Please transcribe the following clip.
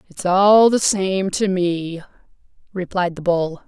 "It's all the same to me," replied the Bull.